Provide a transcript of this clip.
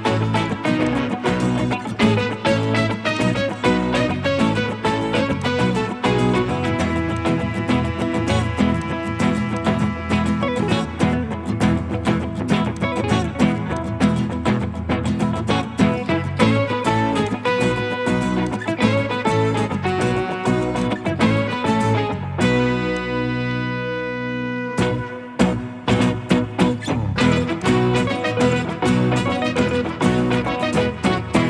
(no speech)